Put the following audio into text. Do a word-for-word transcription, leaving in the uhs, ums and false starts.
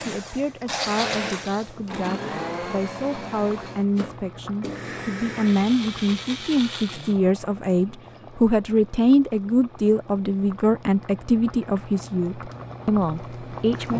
He appeared as far as the guard could judge by self-powered inspection to be a man between fifty and sixty years of age, who had retained a good deal of the vigour and activity of his youth. Come on, each man